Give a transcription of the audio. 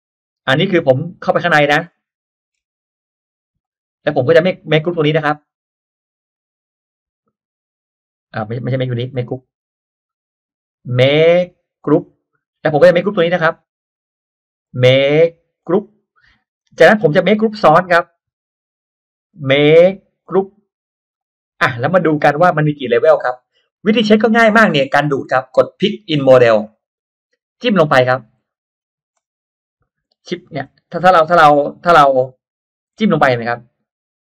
อันนี้คือผมเข้าไปข้างในนะแล้วผมก็จะเมคกรุ๊ปตัวนี้นะครับไม่ใช่เมคยูนิตเมคกรุ๊ปแล้วผมก็จะเมคกรุ๊ปตัวนี้นะครับเมคกรุ๊ปจากนั้นผมจะเมคกรุ๊ปซ้อนครับเมคกรุ๊ปแล้วมาดูกันว่ามันมีกี่เลเวลครับวิธีเช็คก็ง่ายมากเนี่ยการดูดครับกด pick in model จิ้มลงไปครับชิปเนี่ยถ้าเราจิ้มลงไปเห็นไหมครับ